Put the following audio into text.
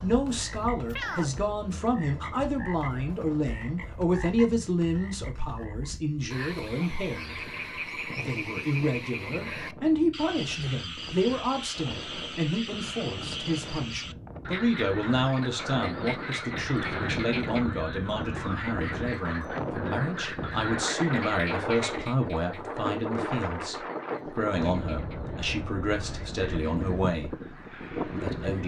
No scholar has gone from him either blind or lame, or with any of his limbs or powers injured or impaired. They were irregular, and he punished them. They were obstinate, and he enforced his punishment. The reader will now understand what was the truth which Lady Ongar demanded from Harry Clavering. For marriage, I would sooner marry the first ploughboy I could find in the fields, growing on her as she progressed steadily on her way. That odious